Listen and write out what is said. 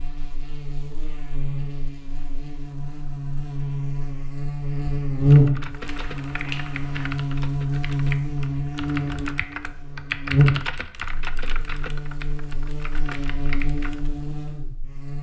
(no speech)